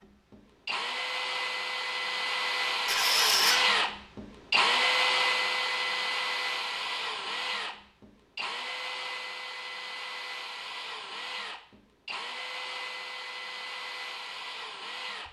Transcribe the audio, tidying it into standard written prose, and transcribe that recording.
(no speech)